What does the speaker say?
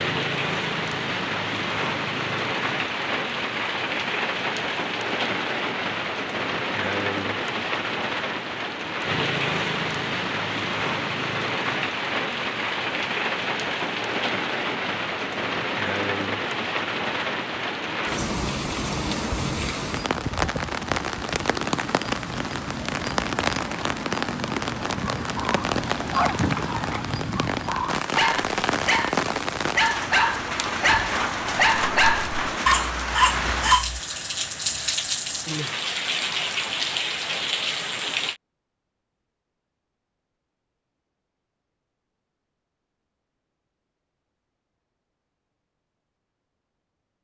(no speech)